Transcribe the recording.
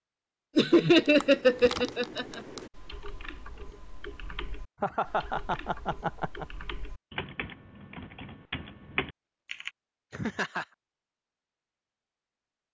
(no speech)